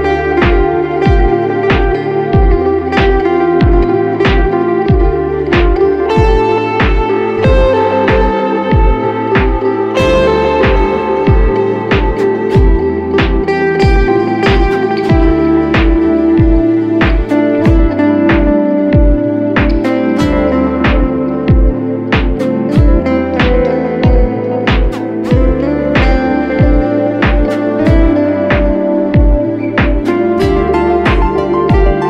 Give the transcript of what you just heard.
(no speech)